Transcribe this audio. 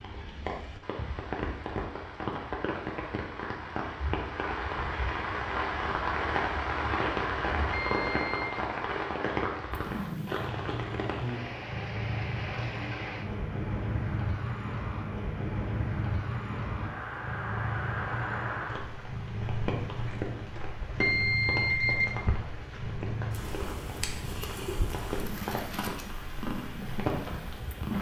(no speech)